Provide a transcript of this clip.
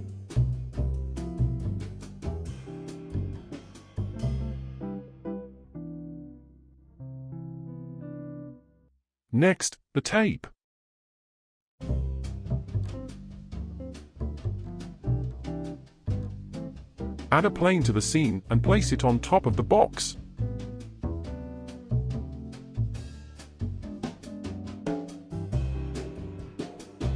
Next, the tape. Add a plane to the scene and place it on top of the box.